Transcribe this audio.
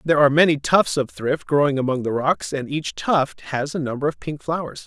There are many tufts of thrift growing among the rocks, and each tuft has a number of pink flowers.